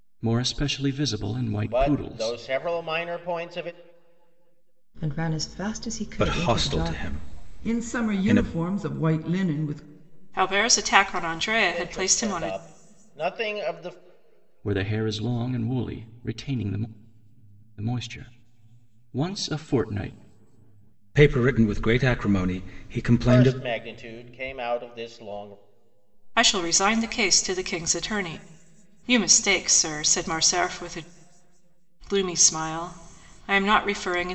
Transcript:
more especially visible in white poodles. Those several minor points of it. And ran as fast as he could. But hostile to him. In summer uniforms of white linen with... Albert's attack on Andrea had placed him on it. Nothing of the... Where the hair is long and woolly, retaining the moisture. Once a fortnight. Paper written with great acrimony, he complained of... First magnitude came out of this long... I shall resign the case to the king's attorney. You mistake, sir, said Morcerf with a gloomy smile. I am not referring